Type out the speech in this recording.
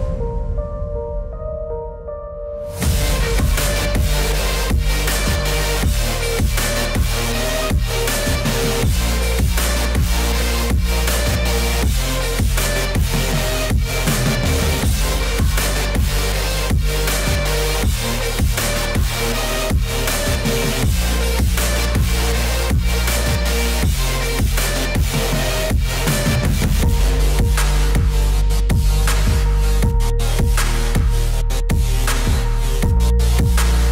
(no speech)